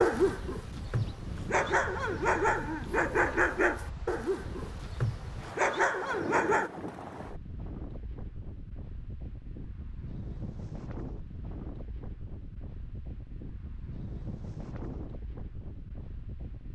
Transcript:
(no speech)